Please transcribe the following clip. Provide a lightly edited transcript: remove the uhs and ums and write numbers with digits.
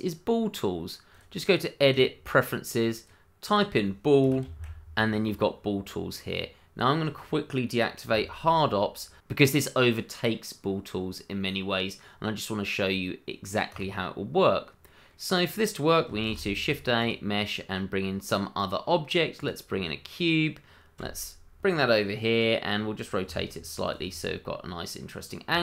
is Ball Tools. Just go to Edit, Preferences, type in Ball, and then you've got Ball Tools here. Now I'm going to quickly deactivate Hard Ops because this overtakes Ball Tools in many ways, and I just want to show you exactly how it will work. So for this to work, we need to Shift A, Mesh, and bring in some other object. Let's bring in a cube. Let's bring that over here, and we'll just rotate it slightly so we've got a nice interesting angle.